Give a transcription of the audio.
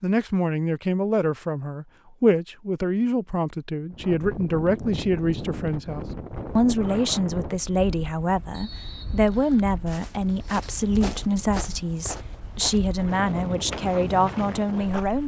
The next morning there came a letter from her, which, with her usual promptitude, she had written directly she had reached her friend's house. One's relations with this lady, however, there were never any absolute necessities. She had a manner which carried off not only her own